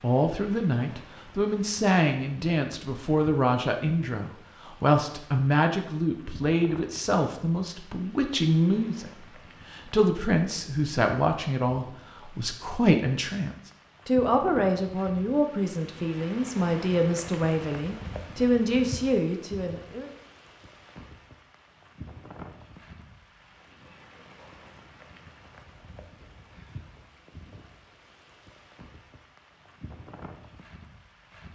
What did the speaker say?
All through the night the women sang and danced before the Raja Indra, whilst a magic lute played of itself the most bewitching music, till the prince, who sat watching it all, was quite entranced. To operate upon your present feelings, my dear Mr. Waverley, to induce you to an